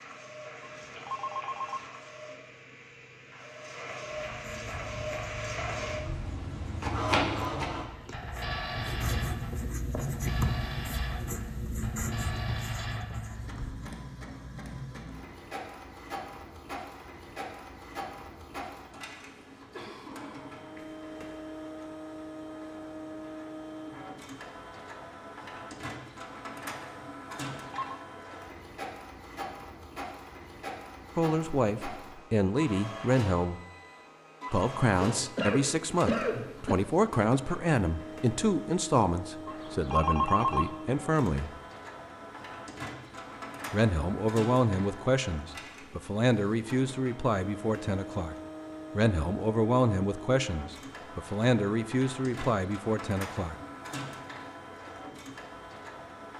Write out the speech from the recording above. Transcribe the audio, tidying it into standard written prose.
Roller's wife and Lady Renhelm. 12 crowns every 6 months, 24 crowns per annum in 2 installments, said Levin promptly and firmly. Renhelm overwhelmed him with questions, but Philander refused to reply before 10 o'clock. Renhelm overwhelmed him with questions, but Philander refused to reply before 10 o'clock.